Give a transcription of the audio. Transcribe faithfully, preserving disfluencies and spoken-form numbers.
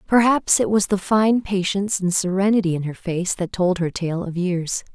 Perhaps it was the fine patience and serenity in her face that told her tale of years.